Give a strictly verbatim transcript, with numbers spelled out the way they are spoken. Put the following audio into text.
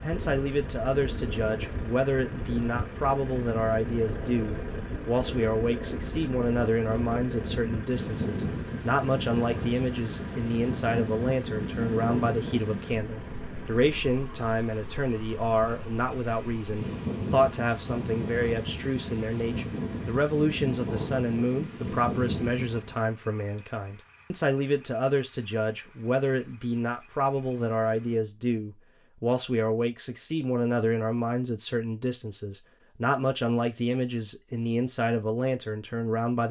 Hence I leave it to others to judge, whether it be not probable that our ideas do, whilst we are awake, succeed one another in our minds at certain distances, not much unlike the images in the inside of a lantern turned round by the heat of a candle. Duration, time, and eternity are, not without reason, thought to have something very abstruse in their nature, the revolutions of the sun and moon the properest measures of time for mankind. Hence I leave it to others to judge, whether it be not probable that our ideas do, whilst we are awake, succeed one another in our minds at certain distances, not much unlike the images in the inside of a lantern turned round by